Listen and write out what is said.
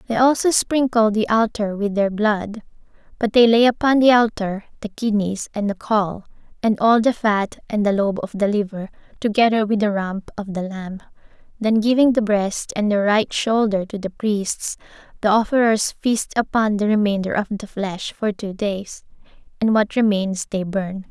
They also sprinkle the altar with their blood, but they lay upon the altar the kidneys and the caul, and all the fat and the lobe of the liver, together with the rump of the lamb. Then giving the breast and the right shoulder to the priests, the offerers feast upon the remainder of the flesh for 2 days, and what remains they burn.